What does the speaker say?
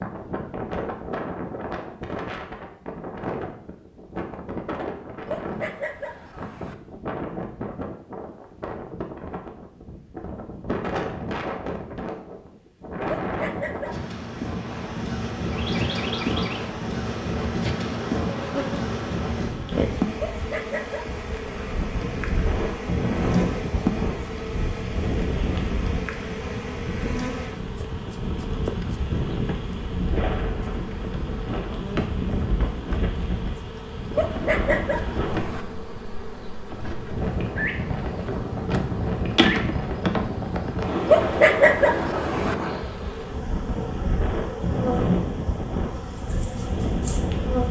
(no speech)